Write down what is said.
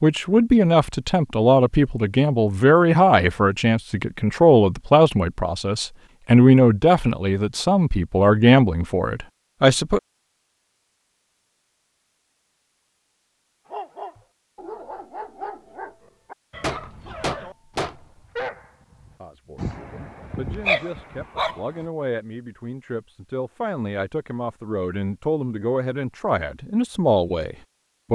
which would be enough to tempt a lot of people to gamble very high for a chance to get control of the plasmoid process, and we know definitely that some people are gambling for it. I suppose but Jim just kept plugging away at me between trips until finally I took him off the road and told him to go ahead and try it in a small way.